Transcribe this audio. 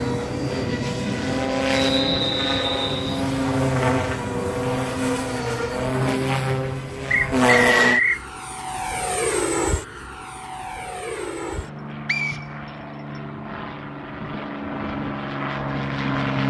(no speech)